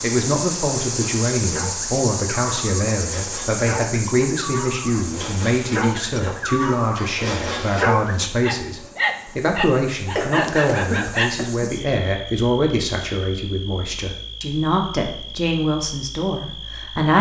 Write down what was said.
It was not the fault of the geranium, or of the calceolaria, that they had been grievously misused and made to usurp too large a share of our garden spaces. Evaporation cannot go on in places where the air is already saturated with moisture. You knocked at Jane Wilson's door, and